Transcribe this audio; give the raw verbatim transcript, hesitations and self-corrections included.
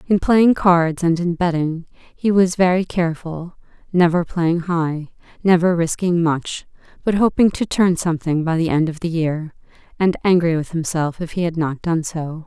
In playing cards and in betting, he was very careful, never playing high, never risking much, but hoping to turn something by the end of the year, and angry with himself if he had not done so.